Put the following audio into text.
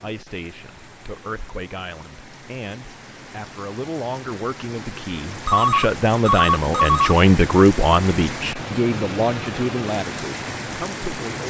ice station to Earthquake Island, and after a little longer working of the key, Tom shut down the dynamo and joined the group on the beach. He gave the longitude and latitude, comfortably